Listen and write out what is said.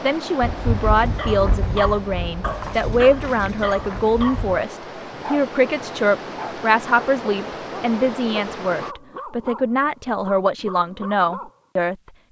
Then she went through broad fields of yellow grain, that waved around her like a golden forest. Here crickets chirped, grasshoppers leaped, and busy ants worked, but they could not tell her what she longed to know.